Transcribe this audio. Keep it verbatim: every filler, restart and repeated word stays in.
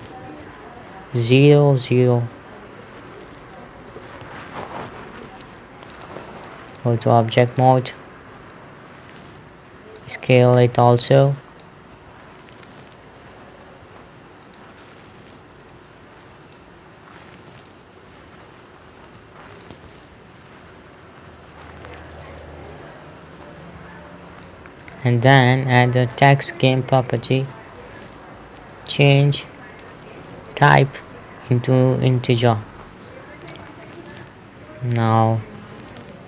zero zero go to object mode, scale it also, and then add the text game property, change type into integer. Now